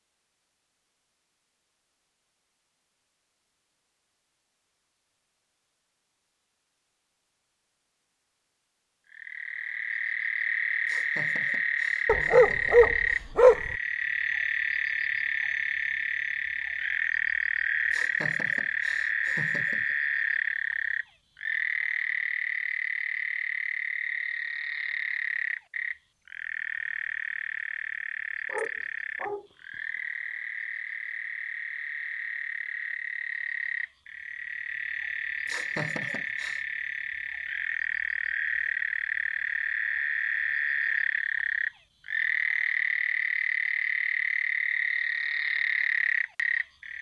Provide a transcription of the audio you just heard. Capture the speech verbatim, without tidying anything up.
(no speech)